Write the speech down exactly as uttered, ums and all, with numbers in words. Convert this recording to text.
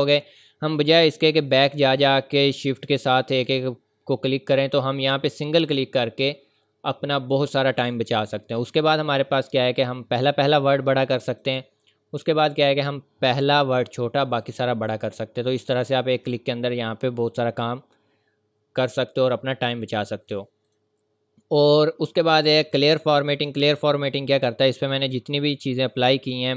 गए। हम बजाय इसके कि बैक जा जा के शिफ्ट के साथ एक एक को क्लिक करें तो हम यहाँ पे सिंगल क्लिक करके अपना बहुत सारा टाइम बचा सकते हैं। उसके बाद हमारे पास क्या है कि हम पहला पहला वर्ड बड़ा कर सकते हैं। उसके बाद क्या है कि हम पहला वर्ड छोटा बाकी सारा बड़ा कर सकते हैं। तो इस तरह से आप एक क्लिक के अंदर यहाँ पे बहुत सारा काम कर सकते हो और अपना टाइम बचा सकते हो। और उसके बाद है क्लियर फॉर्मेटिंग। क्लियर फॉर्मेटिंग क्या करता है, इस पर मैंने जितनी भी चीज़ें अप्लाई की हैं